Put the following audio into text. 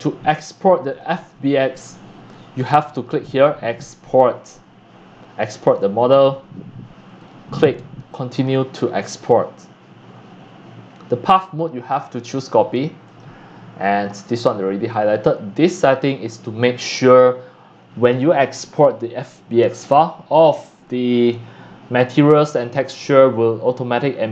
To export the FBX, you have to click here, export the model, click continue to export. The path mode, you have to choose copy, and this one already highlighted. This setting is to make sure when you export the FBX file, all of the materials and texture will automatically